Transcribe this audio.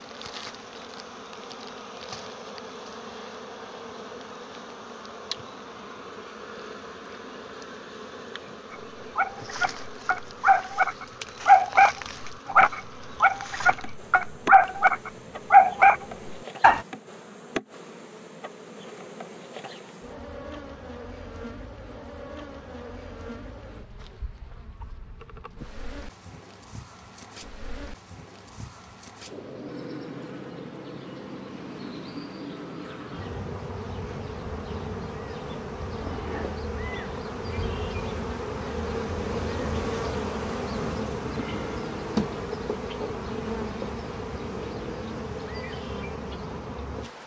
(no speech)